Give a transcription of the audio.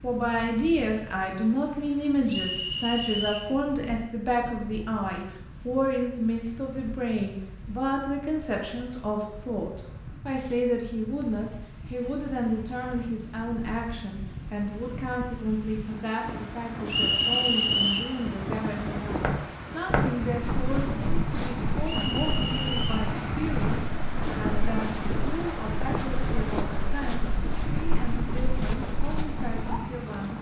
For by ideas, I do not mean images such as are formed at the back of the eye or in the midst of the brain, but the conceptions of thought. If I say that he would not, he would then determine his own action, and would consequently possess the faculty of owning and doing whatever he would. Nothing, therefore, seems to be caused more easily by experience than that the rule of faculty of sense, free and building, only faculty of